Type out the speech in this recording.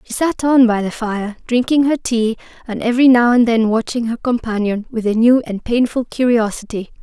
She sat on by the fire, drinking her tea, and every now and then watching her companion with a new and painful curiosity.